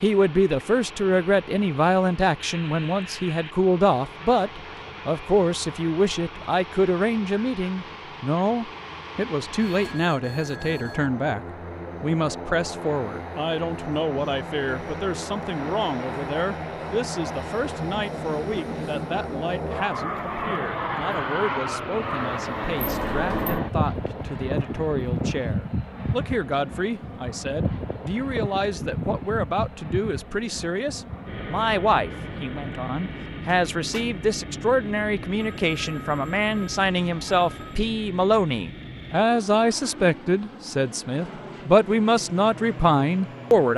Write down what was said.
He would be the first to regret any violent action when once he had cooled off, but, of course, if you wish it, I could arrange a meeting. No? It was too late now to hesitate or turn back. We must press forward. I don't know what I fear, but there's something wrong over there. This is the first night for a week that light hasn't appeared. Not a word was spoken as he paced, wrapped in thought, to the editorial chair. Look here, Godfrey, I said. Do you realize that what we're about to do is pretty serious? My wife, he went on, has received this extraordinary communication from a man signing himself P. Maloney. As I suspected, said Smith, but we must not repine. Forward.